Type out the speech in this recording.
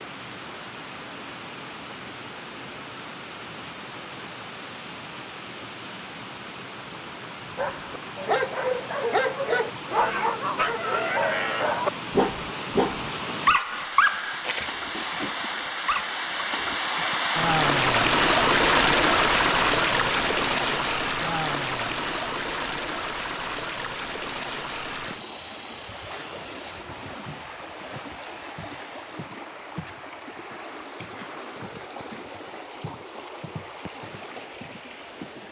(no speech)